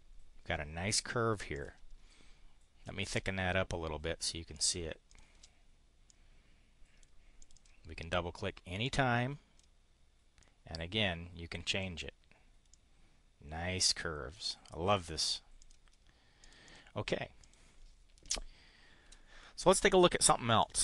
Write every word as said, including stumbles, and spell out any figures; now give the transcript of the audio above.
You've got a nice curve here. Let me thicken that up a little bit so you can see it. We can double click anytime, and again you can change it. Nice curves. I love this. Okay, so let's take a look at something else.